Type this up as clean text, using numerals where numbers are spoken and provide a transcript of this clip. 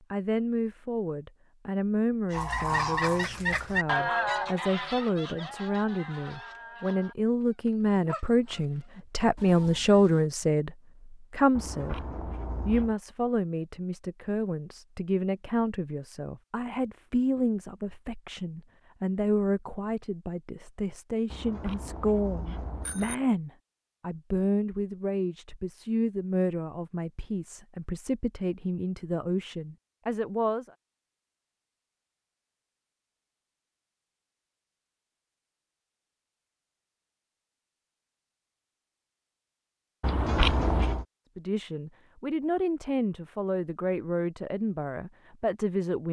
I then moved forward, and a murmuring sound arose from the crowd as they followed and surrounded me, when an ill-looking man approaching tapped me on the shoulder and said, "Come, sir, you must follow me to Mr. Curwen's to give an account of yourself." I had feelings of affection, and they were requited by detestation and scorn. Man! I burned with rage to pursue the murderer of my peace and precipitate him into the ocean. As it was, expedition, we did not intend to follow the great road to Edinburgh, but to visit